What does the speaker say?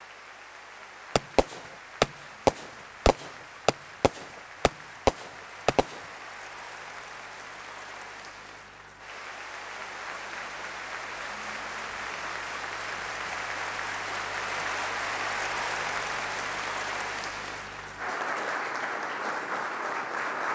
(no speech)